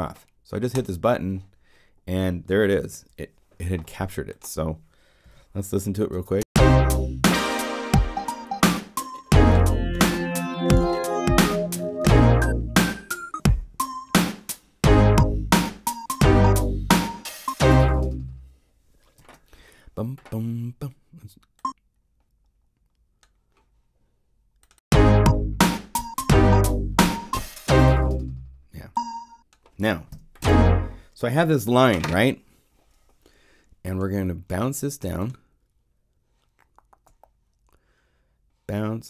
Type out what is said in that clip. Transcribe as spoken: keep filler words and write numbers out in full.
path. So I just hit this button and there it is. It, it had captured it. So let's listen to it real quick. Bum, bum, bum. Yeah. Now, so I have this line, right? And we're going to bounce this down. Bounce,